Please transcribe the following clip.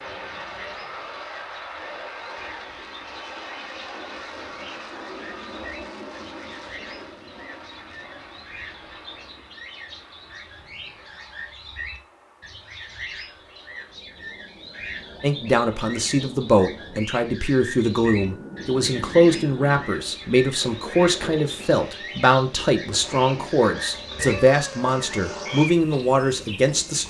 Sank down upon the seat of the boat and tried to peer through the gloom. It was enclosed in wrappers, made of some coarse kind of felt, bound tight with strong cords. It was a vast monster, moving in the waters against the